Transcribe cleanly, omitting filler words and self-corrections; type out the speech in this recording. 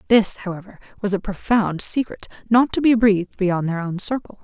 This, however, was a profound secret, not to be breathed beyond their own circle.